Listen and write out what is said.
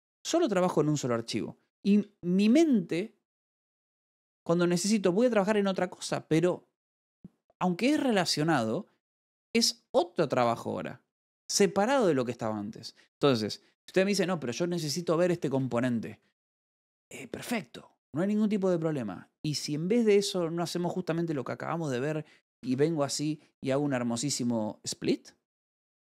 solo trabajo en un solo archivo. Y mi mente, cuando necesito, voy a trabajar en otra cosa, pero aunque es relacionado, es otro trabajo ahora, separado de lo que estaba antes. Entonces, si usted me dice, no, pero yo necesito ver este componente. Perfecto, no hay ningún tipo de problema. Y si en vez de eso no hacemos justamente lo que acabamos de ver y vengo así y hago un hermosísimo split,